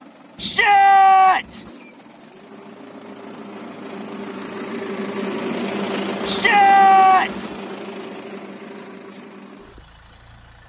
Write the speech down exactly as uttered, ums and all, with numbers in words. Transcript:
Shit! Shit!